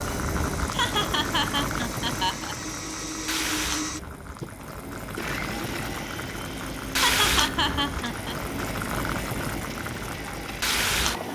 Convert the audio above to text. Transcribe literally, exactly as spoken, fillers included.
(no speech)